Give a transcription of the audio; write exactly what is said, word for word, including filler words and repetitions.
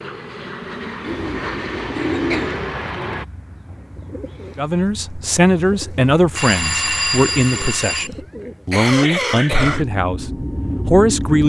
Governors, senators, and other friends were in the procession. Lonely, unpainted house, Horace Greeley